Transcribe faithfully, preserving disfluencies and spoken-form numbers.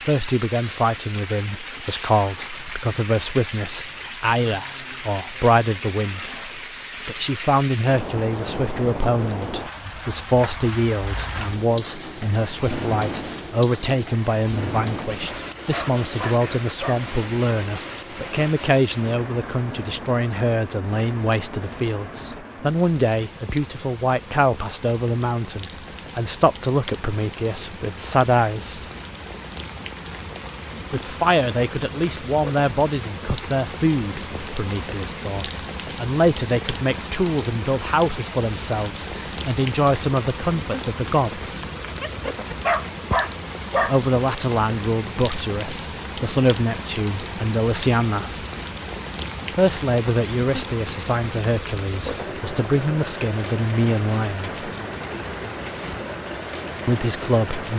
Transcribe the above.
First who began fighting with him was called, because of her swiftness, Aila, or Bride of the Wind. But she found in Hercules a swifter opponent, was forced to yield, and was, in her swift flight, overtaken by him and vanquished. This monster dwelt in the swamp of Lerna, but came occasionally over the country, destroying herds and laying waste to the fields. Then one day a beautiful white cow passed over the mountain, and stopped to look at Prometheus with sad eyes. With fire they could at least warm their bodies and cook their food, Prometheus thought, and later they could make tools and build houses for themselves, and enjoy some of the comforts of the gods. Over the latter land ruled Bucerus, the son of Neptune, and Elysiana. First labour that Eurystheus assigned to Hercules was to bring him the skin of the Nemean lion. With his club